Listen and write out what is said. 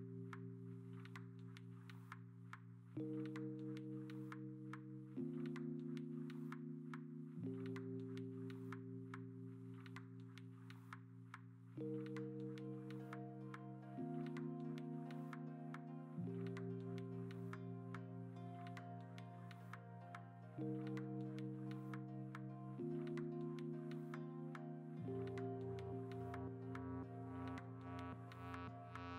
(no speech)